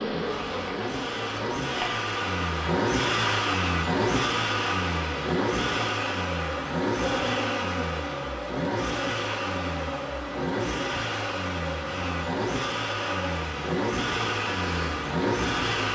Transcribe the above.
(no speech)